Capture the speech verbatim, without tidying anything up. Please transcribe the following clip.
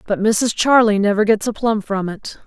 but Missus Charlie never gets a plum from it.